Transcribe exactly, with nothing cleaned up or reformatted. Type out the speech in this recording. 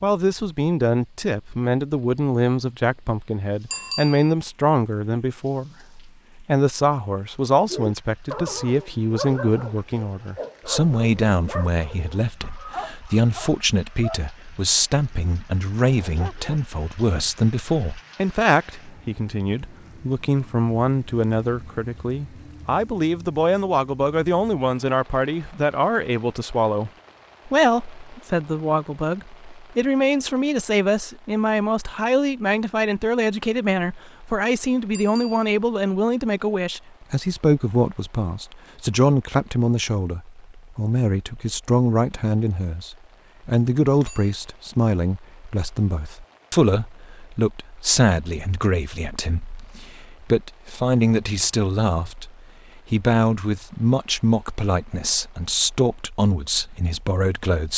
While this was being done, Tip mended the wooden limbs of Jack Pumpkinhead and made them stronger than before. And the Sawhorse was also inspected to see if he was in good working order. Some way down from where he had left him, the unfortunate Peter was stamping and raving tenfold worse than before. "In fact," he continued, looking from one to another critically, "I believe the boy and the Wogglebug are the only ones in our party that are able to swallow." "Well," said the Wogglebug, "it remains for me to save us in my most highly magnified and thoroughly educated manner, for I seem to be the only one able and willing to make a wish." As he spoke of what was past, Sir John clapped him on the shoulder, while Mary took his strong right hand in hers, and the good old priest, smiling, blessed them both. Fuller looked sadly and gravely at him, but finding that he still laughed, he bowed with much mock politeness and stalked onwards in his borrowed clothes.